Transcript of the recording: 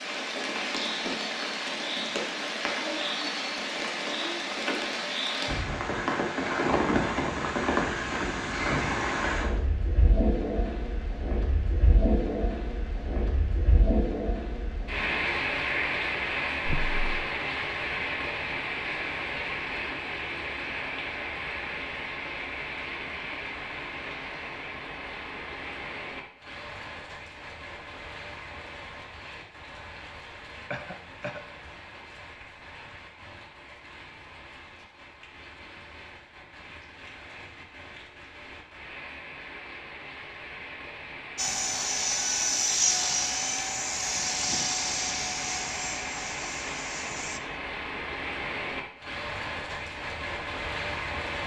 (no speech)